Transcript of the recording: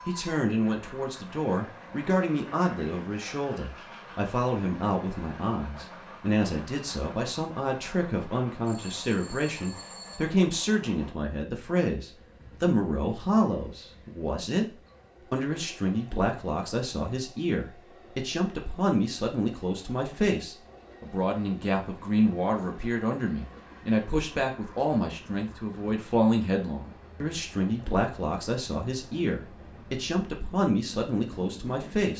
He turned and went towards the door, regarding me oddly over his shoulder. I followed him out with my eyes, and as I did so, by some odd trick of unconscious cerebration, there came surging into my head the phrase, "The Moreau Hollows." Was it? Under his stringy black locks I saw his ear. It jumped upon me suddenly close to my face. A broadening gap of green water appeared under me, and I pushed back with all my strength to avoid falling headlong. Under his stringy black locks I saw his ear. It jumped upon me suddenly close to my face.